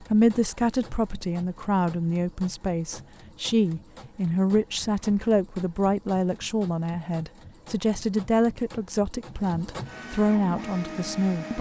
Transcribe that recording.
Amid the scattered property and the crowd in the open space, she, in her rich satin cloak with a bright lilac shawl on her head, suggested a delicate exotic plant thrown out on to the snow.